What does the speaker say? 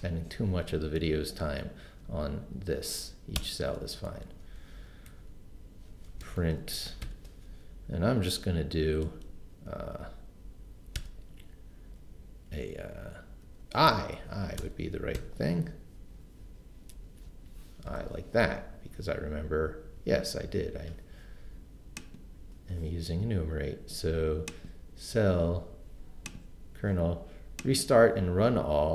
spending too much of the video's time on this. Each cell is fine. Print, and I'm just going to do I would be the right thing. I like that because I remember, yes, I did. I'm using enumerate. So cell kernel restart and run all.